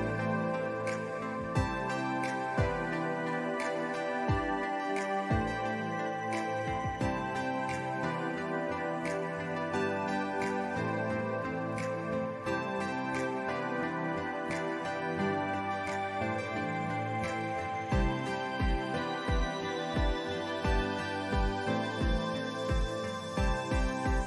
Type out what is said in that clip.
(no speech)